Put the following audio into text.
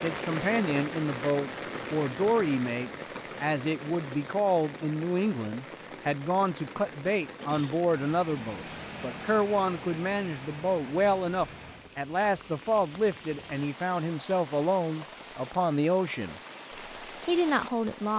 His companion in the boat, or dory mate, as it would be called in New England, had gone to cut bait on board another boat, but Kirwan could manage the boat well enough. At last the fog lifted, and he found himself alone upon the ocean. He did not hold it long.